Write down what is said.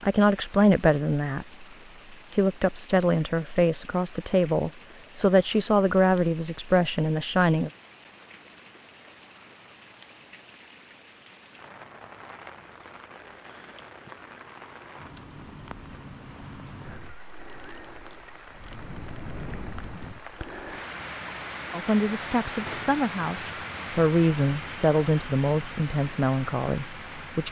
I cannot explain it better than that." He looked up steadily into her face across the table, so that she saw the gravity of his expression and the shining of under the steps of the summer house. Her reason settled into the most intense melancholy, which